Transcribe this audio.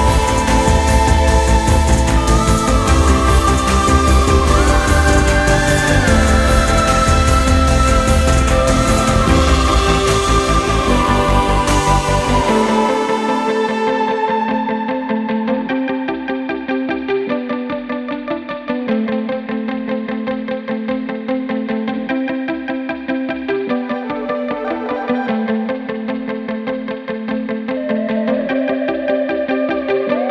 (no speech)